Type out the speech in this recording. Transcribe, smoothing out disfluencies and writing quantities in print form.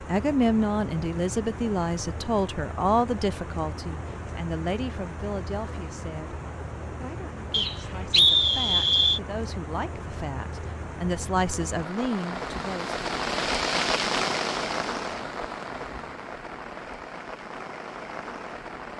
Agamemnon and Elizabeth Eliza told her all the difficulty, and the lady from Philadelphia said, "Why don't you give slices of fat to those who like the fat, and the slices of lean to those who like